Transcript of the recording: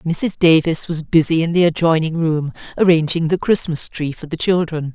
Mrs. Davis was busy in the adjoining room, arranging the Christmas tree for the children.